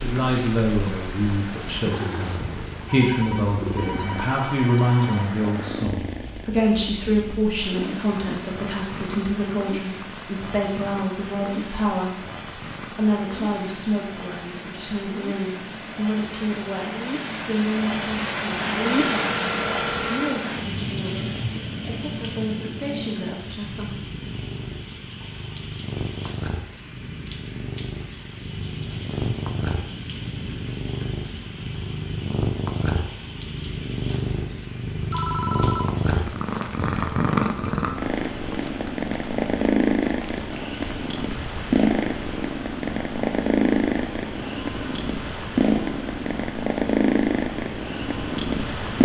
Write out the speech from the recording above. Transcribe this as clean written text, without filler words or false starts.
Rise low and put shelter hid from the vulgar gaze, and powerfully remind her of the old song. Again she threw a portion of the contents of the casket into the cauldron, and spake aloud the words of power. Another cloud of smoke rose and filled the room, and when it cleared away, except that there was a station there which I saw.